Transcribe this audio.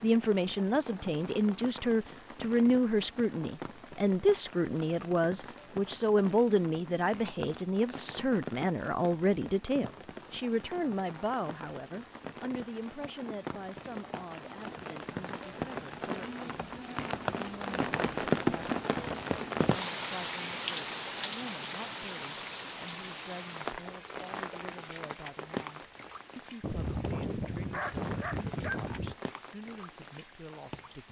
The information thus obtained induced her to renew her scrutiny, and this scrutiny it was which so emboldened me that I behaved in the absurd manner already detailed. She returned my bow, however, under the impression that by some odd accident we had discovered submit to the loss of dignity.